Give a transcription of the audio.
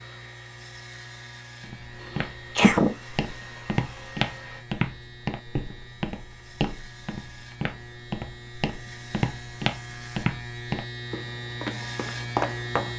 (no speech)